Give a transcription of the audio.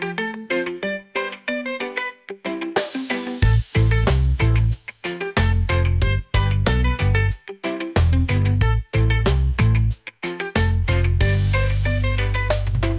(no speech)